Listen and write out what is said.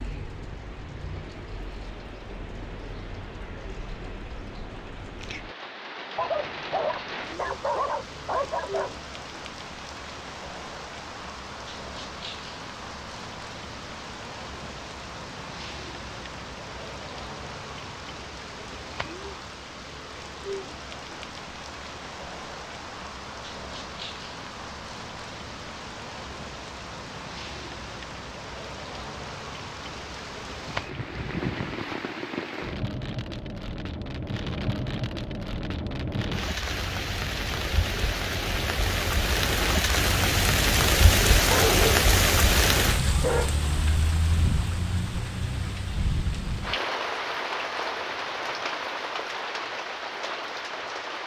(no speech)